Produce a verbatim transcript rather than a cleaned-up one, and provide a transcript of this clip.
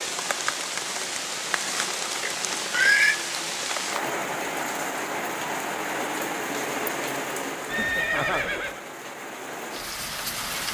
(no speech)